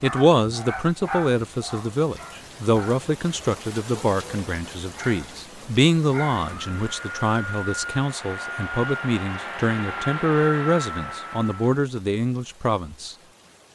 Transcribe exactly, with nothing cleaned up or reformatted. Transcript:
It was the principal edifice of the village, though roughly constructed of the bark and branches of trees, being the lodge in which the tribe held its councils and public meetings during their temporary residence on the borders of the English province.